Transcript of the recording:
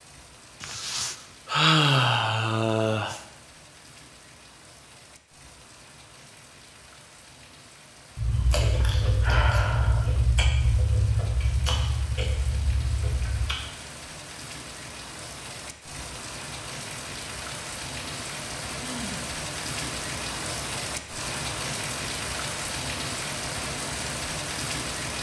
(no speech)